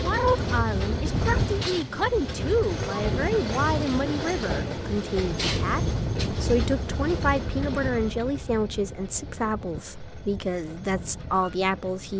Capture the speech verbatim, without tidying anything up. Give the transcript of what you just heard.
Wild Island is practically cut in two by a very wide and muddy river, continued the cat. So he took twenty-five peanut butter and jelly sandwiches and six apples, because that's all the apples he